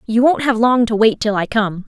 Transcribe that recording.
You won't have long to wait till I come.